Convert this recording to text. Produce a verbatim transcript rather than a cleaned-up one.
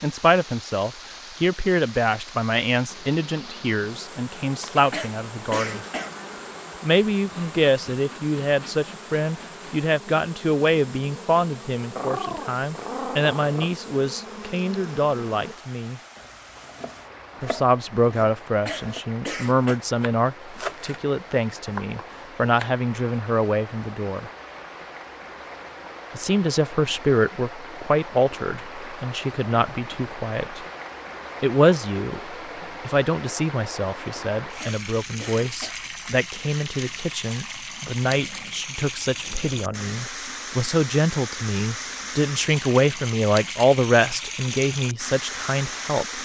In spite of himself, he appeared abashed by my aunt's indigent tears, and came slouching out of the garden. "Maybe you can guess that if you'd had such a friend you'd have got into a way of being fond of him in course of time, and that my niece was kinder daughter like to me." Her sobs broke out afresh, and she murmured some inarticulate thanks to me for not having driven her away from the door. It seemed as if her spirit were quite altered, and she could not be too quiet. "It was you, if I don't deceive myself," she said, in a broken voice, "that came into the kitchen the night she took such pity on me, was so gentle to me, didn't shrink away from me like all the rest, and gave me such kind help.